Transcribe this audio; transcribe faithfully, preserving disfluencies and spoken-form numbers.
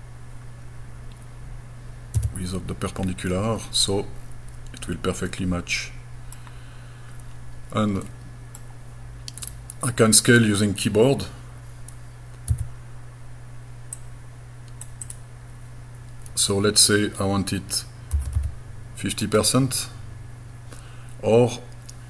without the perpendicular, so it will perfectly match. And I can scale using keyboard. So let's say I want it fifty percent, or